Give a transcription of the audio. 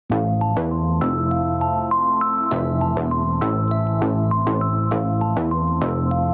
(no speech)